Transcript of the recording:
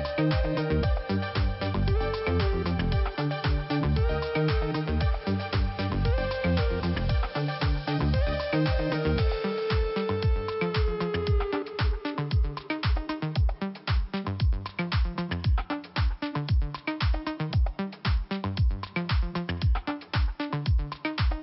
(no speech)